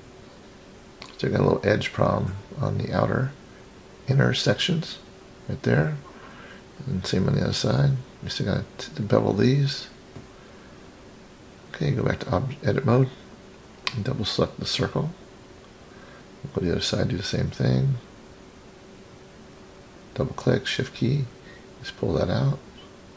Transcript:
So I got a little edge problem on the inner sections right there. And same on the other side. We still got to bevel these. Okay, go back to edit mode. And double select the circle. Go to the other side, do the same thing. Double click, shift key, just pull that out.